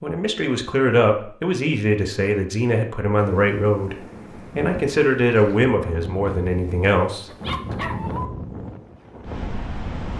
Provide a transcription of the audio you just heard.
When a mystery was cleared up, it was easy to say that Xena had put him on the right road, and I considered it a whim of his more than anything else.